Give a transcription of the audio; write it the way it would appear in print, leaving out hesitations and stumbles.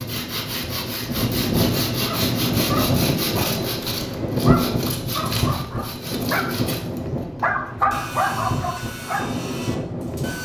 (no speech)